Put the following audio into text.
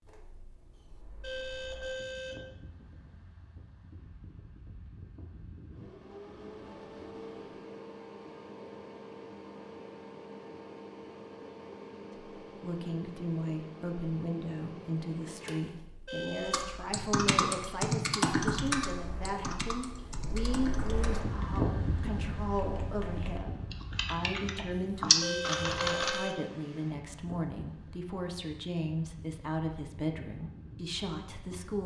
Looking through my open window into the street. The nearest rifle may excite us suspicions, and if that happens, we lose all control over him. I determined to leave everything privately the next morning, before Sir James is out of his bedroom. He shot the school